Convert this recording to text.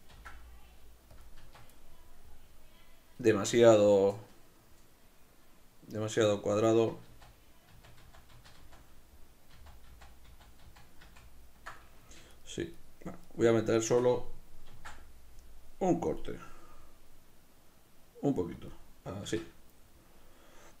demasiado cuadrado. Sí, bueno, voy a meter solo un corte, un poquito, así.